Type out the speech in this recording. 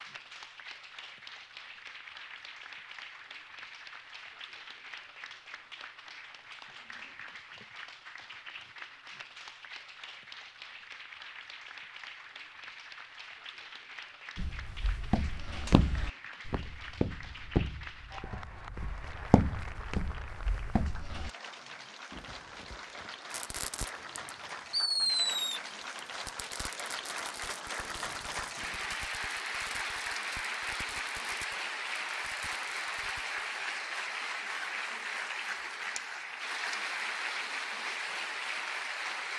(no speech)